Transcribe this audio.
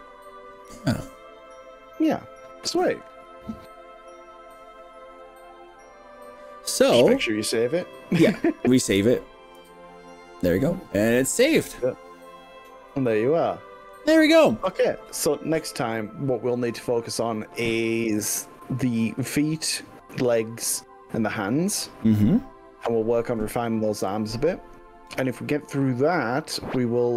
Yeah. Yeah. Sweet. So just make sure you save it. Yeah, we save it. There you go. And it's saved. Yeah. And there you are. There we go. Okay, so next time what we'll need to focus on is the feet, legs, and the hands. Mm-hmm. And we'll work on refining those arms a bit. And if we get through that, we will